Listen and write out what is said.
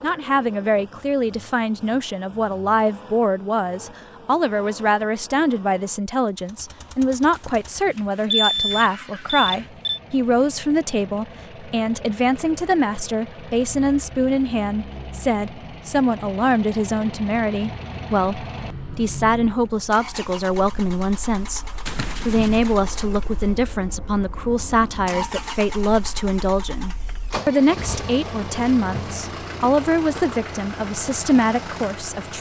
Not having a very clearly defined notion of what a live board was, Oliver was rather astounded by this intelligence, and was not quite certain whether he ought to laugh or cry. He rose from the table, and advancing to the master, basin and spoon in hand, said, somewhat alarmed at his own temerity, "Well, these sad and hopeless obstacles are welcome in one sense, for they enable us to look with indifference upon the cruel satires that fate loves to indulge in." For the next 8 or 10 months, Oliver was the victim of a systematic course of